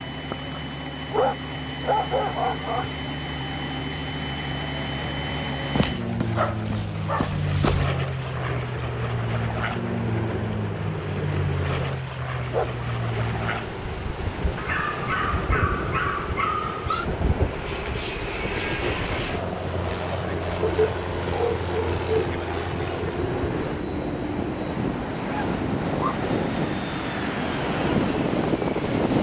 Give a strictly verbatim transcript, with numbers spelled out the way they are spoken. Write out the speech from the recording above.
(no speech)